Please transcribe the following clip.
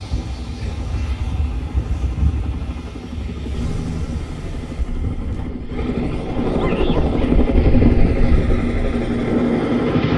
(no speech)